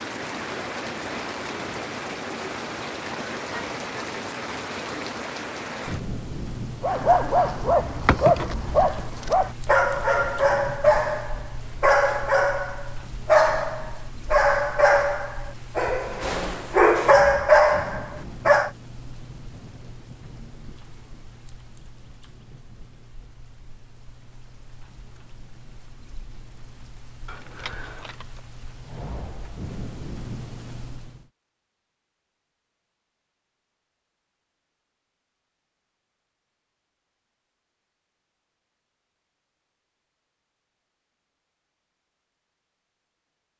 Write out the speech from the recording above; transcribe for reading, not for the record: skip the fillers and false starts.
(no speech)